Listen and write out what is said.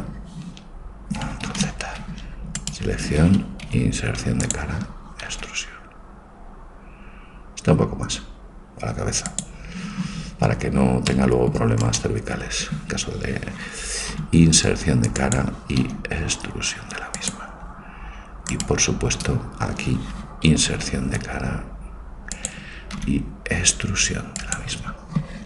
Z. Selección e inserción de cara. Extrusión. Está un poco más a la cabeza, para que no tenga luego problemas cervicales en caso de inserción de cara y extrusión de la misma. Y por supuesto aquí inserción de cara y extrusión de la misma.